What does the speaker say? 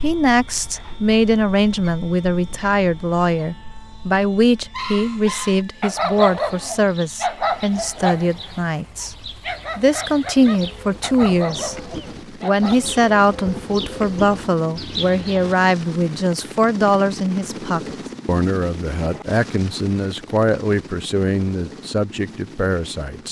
He next made an arrangement with a retired lawyer, by which he received his board for service and studied nights. This continued for 2 years. When he set out on foot for Buffalo, where he arrived with just $4 in his pocket. Corner of the hut, Atkinson is quietly pursuing the subject of parasites.